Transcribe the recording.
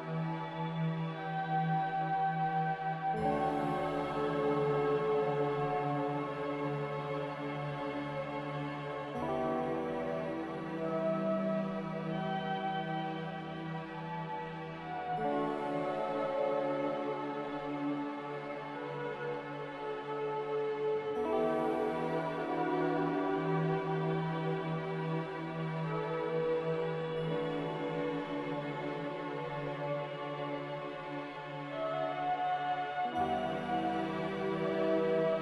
(no speech)